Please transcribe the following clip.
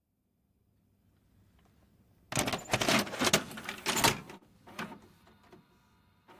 (no speech)